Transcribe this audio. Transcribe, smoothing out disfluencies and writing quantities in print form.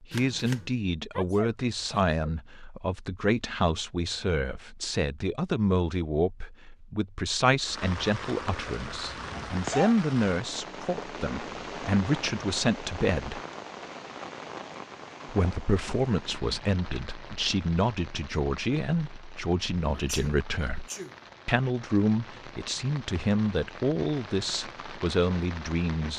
"He is indeed a worthy scion of the great house we serve," said the other Mouldiwarp, with precise and gentle utterance. And then the nurse caught them, and Richard was sent to bed. When the performance was ended, she nodded to Georgie, and Georgie nodded in return. Panelled room, it seemed to him that all this was only dreams